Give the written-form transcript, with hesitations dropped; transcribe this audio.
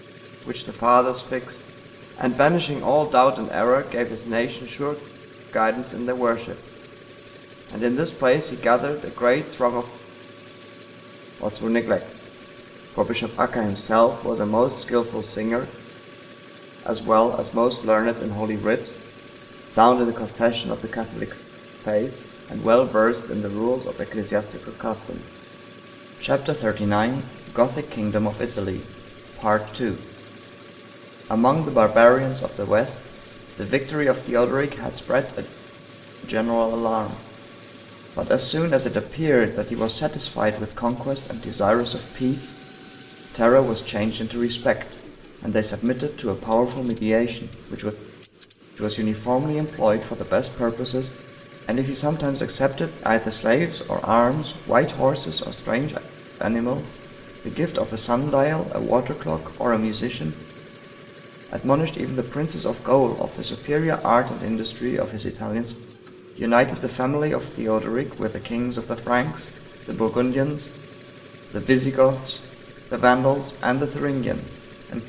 which the fathers fixed, and banishing all doubt and error, gave his nation sure guidance in their worship. And in this place he gathered a great throng of or through neglect, for Bishop Acca himself was a most skillful singer, as well as most learned in Holy Writ, sound in the confession of the Catholic faith, and well versed in the rules of ecclesiastical custom. Chapter 39. Gothic Kingdom of Italy, Part 2. Among the barbarians of the West, the victory of Theodoric had spread a general alarm. But as soon as it appeared that he was satisfied with conquest and desirous of peace, terror was changed into respect, and they submitted to a powerful mediation, which was uniformly employed for the best purposes, and if he sometimes accepted either slaves or arms, white horses or strange animals, the gift of a sundial, a water clock, or a musician, admonished even the princes of Gaul of the superior art and industry of his Italians, united the family of Theodoric with the kings of the Franks, the Burgundians, the Visigoths, the Vandals, and the Thuringians, and